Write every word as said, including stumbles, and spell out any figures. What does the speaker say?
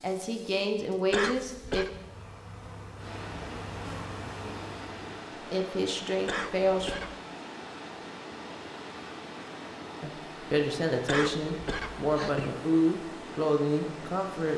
As he gains in wages, if, if his strength fails. Better sanitation, more abundant food, clothing, comfort,